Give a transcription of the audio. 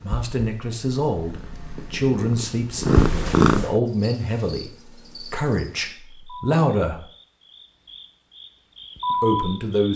Master Nicholas is old, children sleep soundly, and old men heavily. Courage! Louder! Open to those